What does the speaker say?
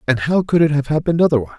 And how could it have happened otherwise?